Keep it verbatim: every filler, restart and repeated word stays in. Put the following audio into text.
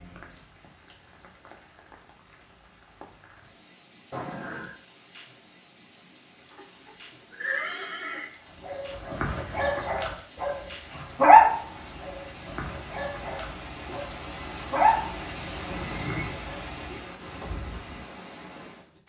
(no speech)